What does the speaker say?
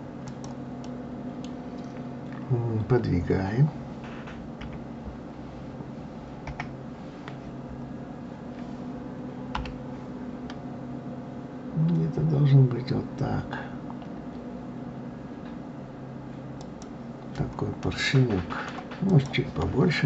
Подвигаем. Где-то должен быть вот так. Такой поршенек. Может, чуть побольше.